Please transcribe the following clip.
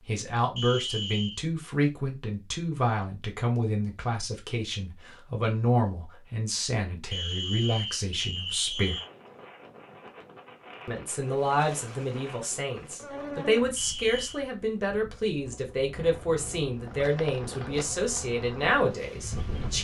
His outbursts had been too frequent and too violent to come within the classification of a normal and sanitary relaxation of spirit. In the lives of the medieval saints, but they would scarcely have been better pleased if they could have foreseen that their names would be associated nowadays